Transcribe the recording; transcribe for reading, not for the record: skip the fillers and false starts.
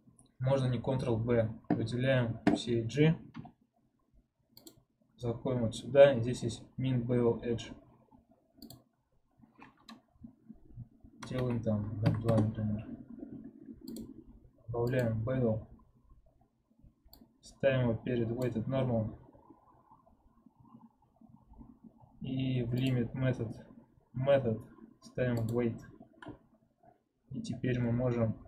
Можно не Ctrl-B. Выделяем все эджи. Заходим вот сюда. И здесь есть Min Bevel Edge. Делаем там 2, например. Добавляем Bevel. Ставим его перед Weighted Normal. И в Limit Method ставим Weight. И теперь мы можем